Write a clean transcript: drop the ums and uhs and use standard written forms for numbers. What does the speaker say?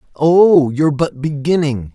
Oh, you're but beginning.